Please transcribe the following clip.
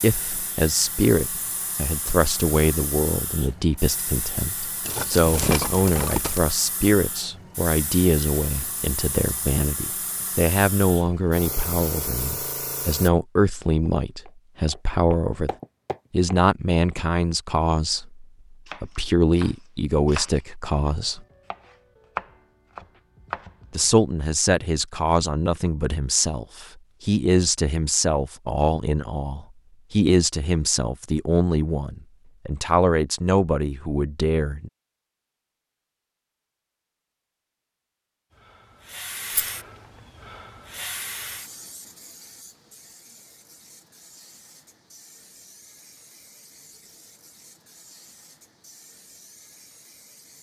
If, as spirit, I had thrust away the world in the deepest contempt, so, as owner, I thrust spirits or ideas away into their vanity. They have no longer any power over me, as no earthly might has power over them. Is not mankind's cause a purely egoistic cause? The Sultan has set his cause on nothing but himself. He is to himself all in all. He is to himself the only one, and tolerates nobody who would dare.